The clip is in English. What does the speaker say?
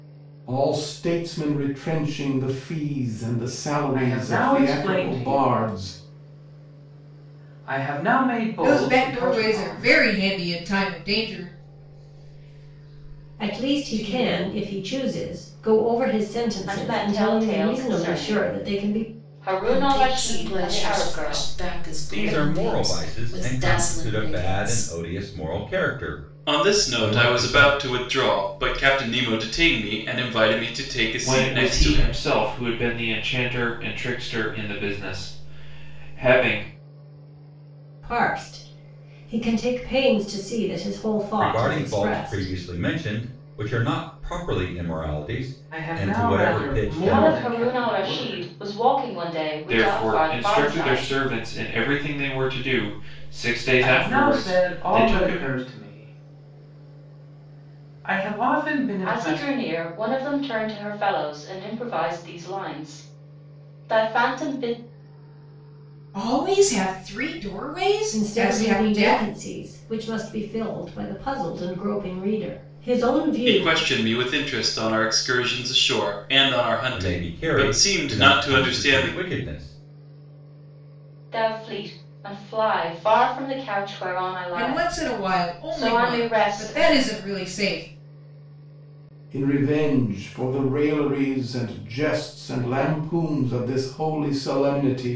All statesmen retrenching the fees and the salaries of theatrical bards. I have now made bold. Those back doorways are very handy in time of danger. At least he can, if he chooses, go over his sentences until he is reasonably sure that they can be. Harun al-Rashid and the Arab girl. These are moral vices and constitute a bad and odious moral character. On this note, I was about to withdraw, but Captain Nemo detained me and invited me to take a seat next to him. Himself who had been the enchanter and trickster in the business. Having parsed, he can take pains to see that his whole thought regarding faults previously mentioned, which are not properly immoralities, and to whatever pitch. One of Harun al-Rashid was walking one day with therefore instructed their servants in everything they were to do. 6 days afterwards, they took it to me. I have often been as he drew near, one of them turned to her fellows and improvised these lines. Thy phantom bid. Always have 3 doorways instead of having vacancies, which must be filled by the puzzled and groping reader. His own view. He questioned me with interest on our excursions ashore and on our hunting, but seemed not to understand the wickedness. Thou fleet, and fly far from the couch whereon I lie. And once in a while, only so I may rest, but that isn't really safe. In revenge for the railleries and jests and lampoons of this holy solemnity,